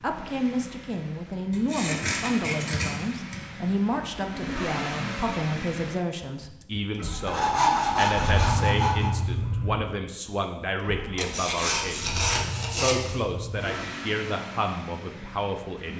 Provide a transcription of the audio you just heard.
Up came Mr. King with an enormous bundle in his arms, and he marched up to the piano, puffing with his exertions. Even so, and at that same instant, one of them swung directly above our heads, so close that I could hear the hum of a powerful engine.